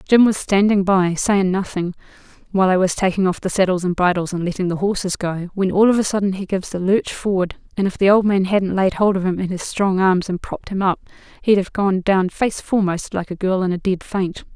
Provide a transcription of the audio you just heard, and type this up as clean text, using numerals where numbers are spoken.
Jim was standing by, saying nothing, while I was taking off the saddles and bridles and letting the horses go, when all of a sudden he gives the lurch forward, and if the old man hadn't laid hold of him in his strong arms and propped him up, he'd have gone down face foremost like a girl in a dead faint.